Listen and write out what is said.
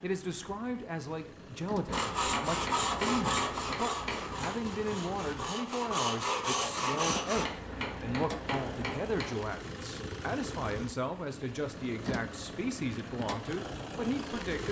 It is described as like gelatin, much thinner, but having been in water 24 hours, it swelled out and looked altogether gelatinous. Satisfy himself as to just the exact species it belonged to, but he predicted